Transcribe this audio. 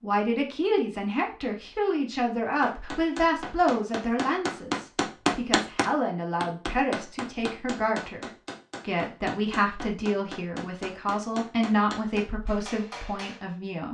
Why did Achilles and Hector heal each other up with vast blows of their lances? Because Helen allowed Paris to take her garter. Get that we have to deal here with a causal and not with a purposive point of view.